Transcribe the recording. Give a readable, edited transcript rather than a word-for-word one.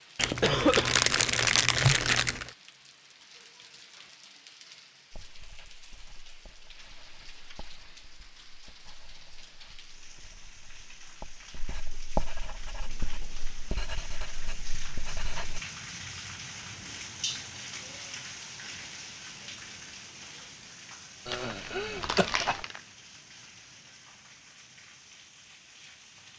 (no speech)